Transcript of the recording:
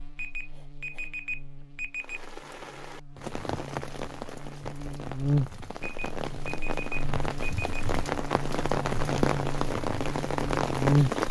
(no speech)